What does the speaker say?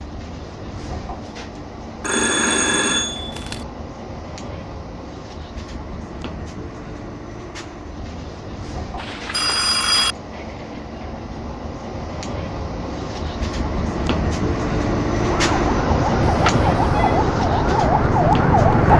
(no speech)